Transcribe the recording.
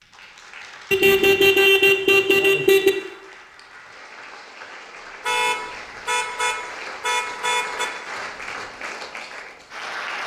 (no speech)